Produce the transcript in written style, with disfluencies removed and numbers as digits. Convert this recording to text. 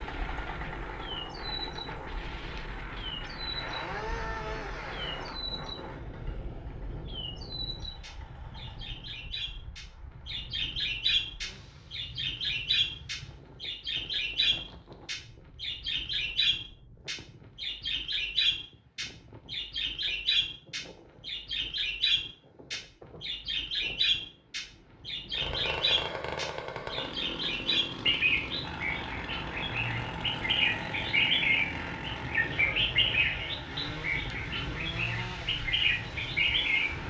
(no speech)